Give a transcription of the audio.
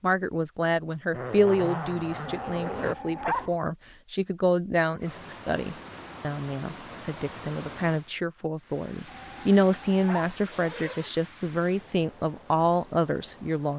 Margaret was glad when her filial duties strictly and carefully performed, she could go down into the study. "Now, ma'am," said Dixon with a kind of cheerful authority, "you know, seeing Master Frederick is just the very thing of all others you're longing